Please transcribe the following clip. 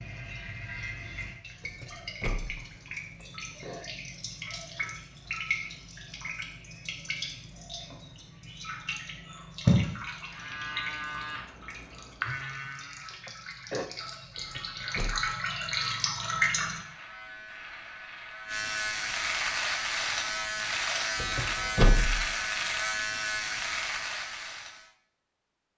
(no speech)